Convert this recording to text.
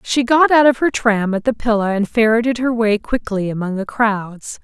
She got out of her tram at the Pillar and ferreted her way quickly among the crowds.